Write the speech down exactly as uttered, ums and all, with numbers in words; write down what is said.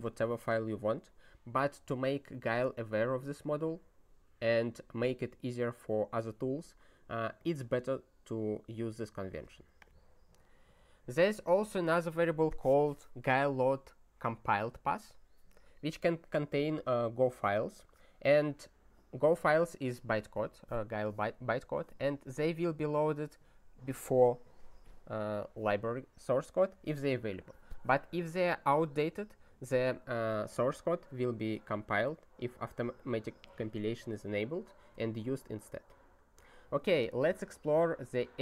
whatever file you want. But to make Guile aware of this model and make it easier for other tools, uh, it's better to use this convention. There's also another variable called Guile load compiled path, which can contain uh, Go files, and Go files is bytecode, uh, Guile byte bytecode, and they will be loaded before uh, library source code if they're available. But if they are outdated, the uh, source code will be compiled if automatic compilation is enabled and used instead. Okay, let's explore the